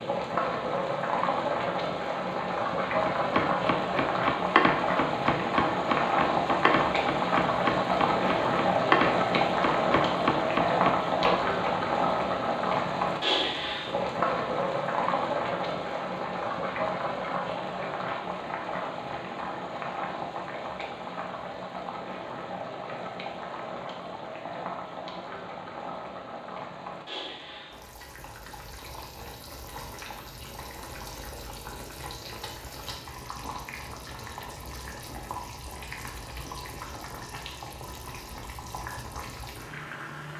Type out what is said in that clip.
(no speech)